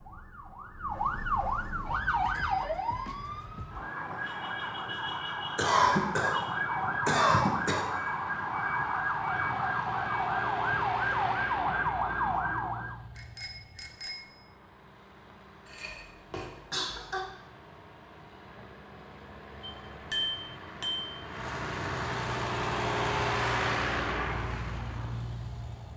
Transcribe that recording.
(no speech)